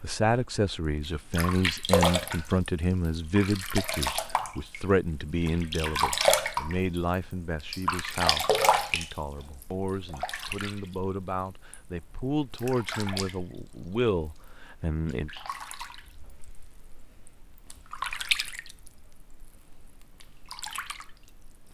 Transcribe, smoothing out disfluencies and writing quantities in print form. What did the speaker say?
The sad accessories of Fanny's end confronted him as vivid pictures which threatened to be indelible and made life in Bathsheba's house intolerable. Oars and putting the boat about, they pulled towards him with a will, and it